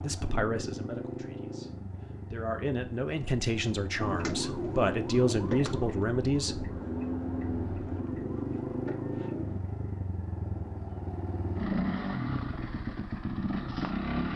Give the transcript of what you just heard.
This papyrus is a medical treatise. There are in it no incantations or charms, but it deals in reasonable remedies.